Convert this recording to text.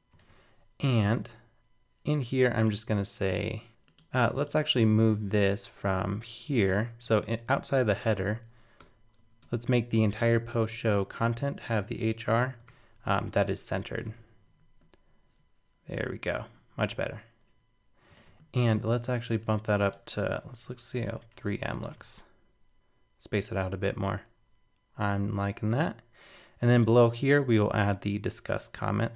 And in here, I'm just going to say, let's actually move this from here. So outside the header, let's make the entire post show content have the HR that is centered. There we go, much better. And let's actually bump that up to, let's see how 3M looks. Space it out a bit more. I'm liking that. And then below here, we will add the discuss comment.